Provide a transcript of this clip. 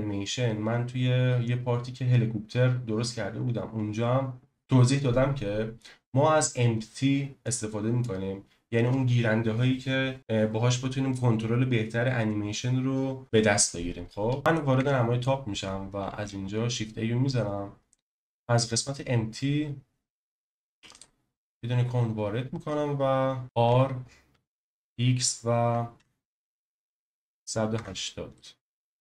انیمیشن من توی یه پارتی که هلیکوپتر درست کرده بودم اونجا هم توضیح دادم که ما از امپتی استفاده میکنیم، یعنی اون گیرنده هایی که باهاش بتونیم کنترل بهتر انیمیشن رو به دست بگیریم. خب من وارد نمای تاپ میشم و از اینجا شیفت ای رو میزنم، از قسمت امپتی بدون کانت وارد میکنم و R X و 180